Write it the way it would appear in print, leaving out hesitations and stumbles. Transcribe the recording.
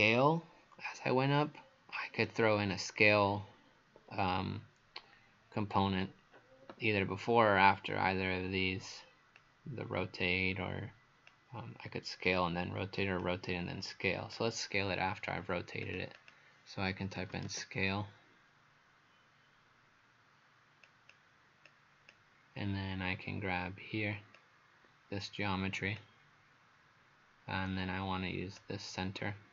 scale as I went up. I could throw in a scale component either before or after either of these, the rotate, or I could scale and then rotate, or rotate and then scale. So let's scale it after I've rotated it. So I can type in scale, and then I can grab here this geometry, and then I want to use this center.